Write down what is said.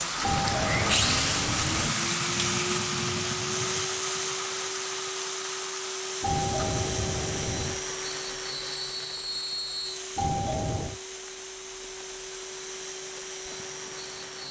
(no speech)